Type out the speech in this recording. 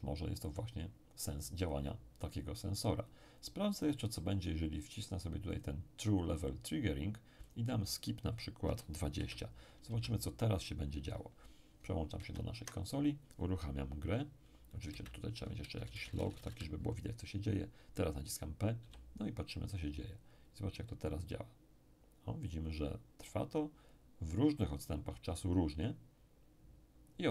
Może jest to właśnie sens działania takiego sensora. Sprawdzę jeszcze, co będzie, jeżeli wcisnę sobie tutaj ten True Level Triggering i dam skip na przykład 20. Zobaczymy, co teraz się będzie działo. Przełączam się do naszej konsoli, uruchamiam grę. Oczywiście tutaj trzeba mieć jeszcze jakiś log, taki, żeby było widać, co się dzieje. Teraz naciskam P, no i patrzymy, co się dzieje. Zobaczcie, jak to teraz działa. O, widzimy, że trwa to w różnych odstępach czasu różnie i